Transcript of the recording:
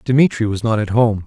Dmitri was not at home.